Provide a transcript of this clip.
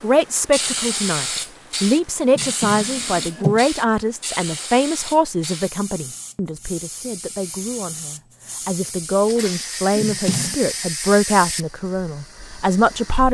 Great spectacle tonight. Leaps and exercises by the great artists and the famous horses of the company. And as Peter said, that they grew on her, as if the golden flame of her spirit had broke out in a coronal, as much a part